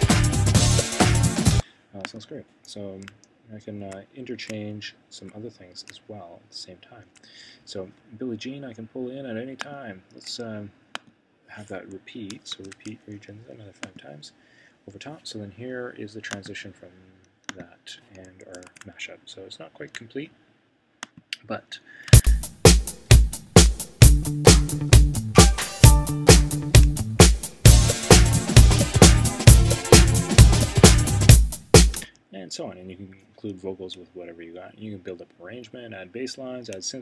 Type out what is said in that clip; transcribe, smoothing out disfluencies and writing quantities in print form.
Sounds great. So I can interchange some other things as well at the same time. So Billie Jean I can pull in at any time. Let's have that repeat. So repeat regions another 5 times over top. So then here is the transition from that and our mashup. So it's not quite complete, but and so on. And you can include vocals with whatever you got. You can build up arrangement, add bass lines, add synth